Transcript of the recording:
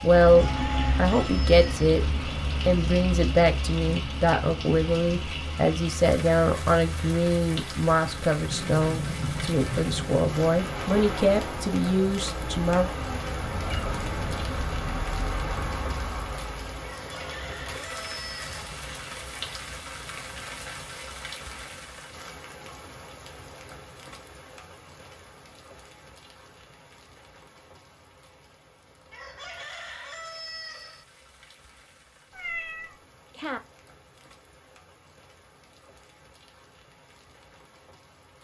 Well, I hope he gets it and brings it back to me, thought Uncle Wiggily, as he sat down on a green moss-covered stone to wait for the squirrel boy. Money cap to be used tomorrow. Cap.